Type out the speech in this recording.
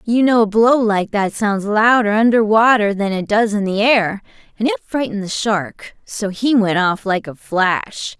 You know, a blow like that sounds louder underwater than it does in the air, and it frightened the shark, so he went off like a flash.